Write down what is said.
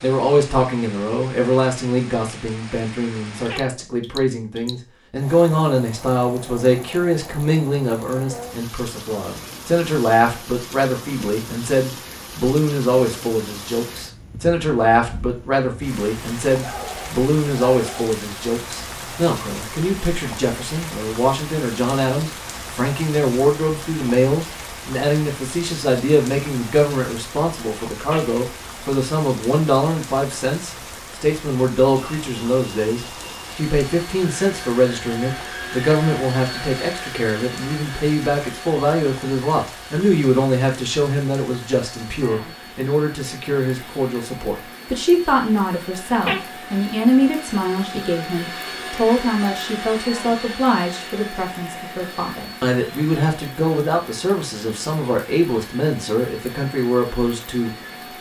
They were always talking in a row, everlastingly gossiping, bantering, and sarcastically praising things, and going on in a style which was a curious commingling of earnest and persiflage. Senator laughed, but rather feebly, and said, "Balloon is always full of his jokes." Senator laughed, but rather feebly, and said, "Balloon is always full of his jokes." Now, Colonel, can you picture Jefferson, or Washington, or John Adams, franking their wardrobes through the mails, and adding the facetious idea of making the government responsible for the cargo for the sum of $1.05? Statesmen were dull creatures in those days. If you pay 15 cents for registering it, the government will have to take extra care of it and even pay you back its full value if it is lost. I knew you would only have to show him that it was just and pure, in order to secure his cordial support. But she thought not of herself, and the animated smile she gave him told how much she felt herself obliged for the preference of her father. And we would have to go without the services of some of our ablest men, sir, if the country were opposed to